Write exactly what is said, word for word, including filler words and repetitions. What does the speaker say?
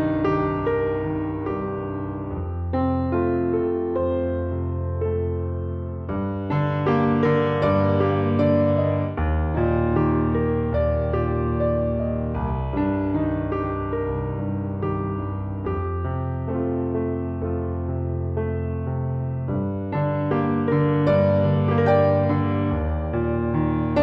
(no speech)